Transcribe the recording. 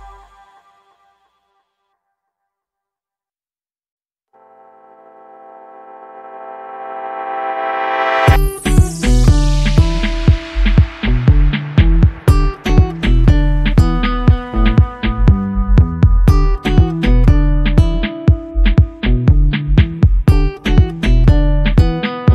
(no speech)